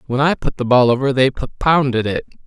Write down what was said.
When I put the ball over, they pounded it.